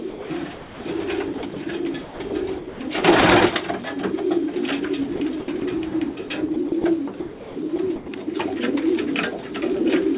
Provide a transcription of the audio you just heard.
(no speech)